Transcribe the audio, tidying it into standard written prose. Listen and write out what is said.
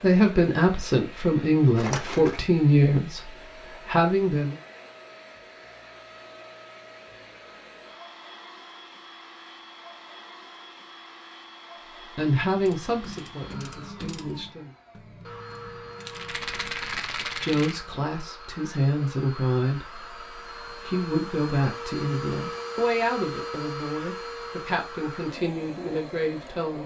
They have been absent from England 14 years, having been and having subsequently distinguished them. Jones clasped his hands and cried. He would go back to England. "Way out of it, old boy," the captain continued in a grave tone.